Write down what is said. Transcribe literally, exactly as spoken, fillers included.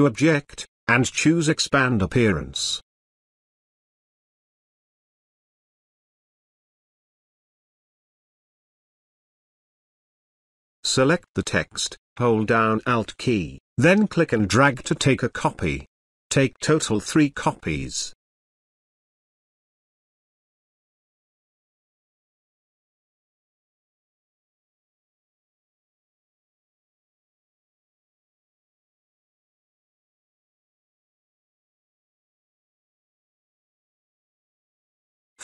object, and choose Expand Appearance. Select the text, hold down Alt key, then click and drag to take a copy. Take total three copies.